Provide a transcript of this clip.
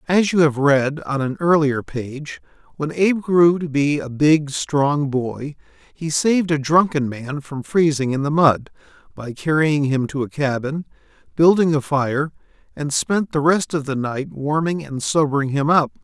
As you have read on an earlier page, when Abe grew to be a big, strong boy, he saved a drunken man from freezing in the mud by carrying him to a cabin, building a fire, and spent the rest of the night warming and sobering him up.